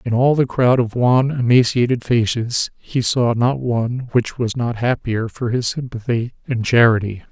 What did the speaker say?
In all the crowd of wan, emaciated faces, he saw not one which was not happier for his sympathy and charity.